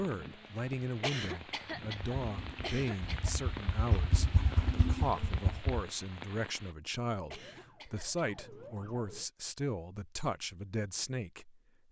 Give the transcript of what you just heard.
bird lighting in a window, a dog baying at certain hours, the cough of a horse in the direction of a child, the sight, or worse still, the touch of a dead snake.